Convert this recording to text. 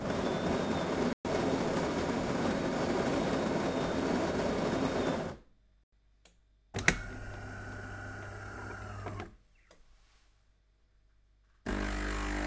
(no speech)